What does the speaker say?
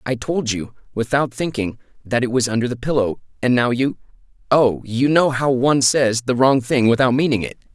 I told you, without thinking, that it was under the pillow, and now you… Oh, you know how one says the wrong thing without meaning it.